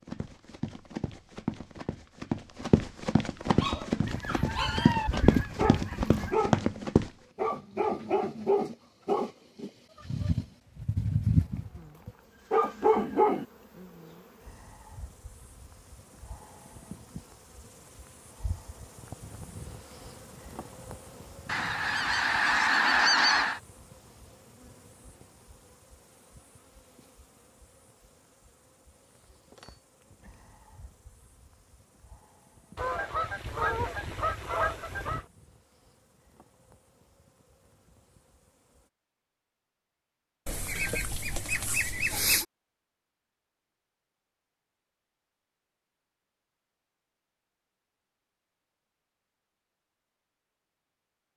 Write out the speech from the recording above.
(no speech)